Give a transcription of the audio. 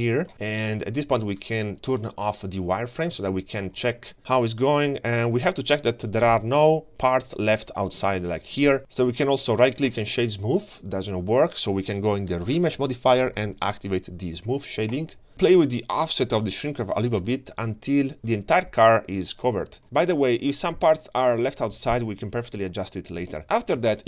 here, and at this point we can turn off the wireframe so that we can check how it's going, and we have to check that there are no parts left outside like here. So we can also right click and shade smooth, doesn't work, so we can go in the remesh modifier and activate the smooth shading. Play with the offset of the shrink curve a little bit until the entire car is covered. By the way, if some parts are left outside, we can perfectly adjust it later. After that,